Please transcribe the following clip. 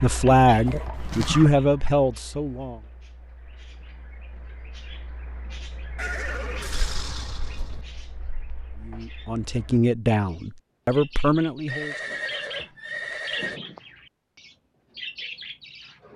the flag which you have upheld so long. On taking it down. Ever permanently hold.